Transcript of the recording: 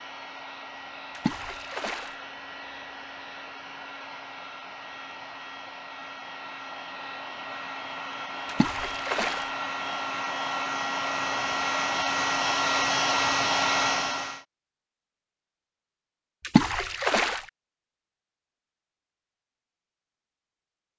(no speech)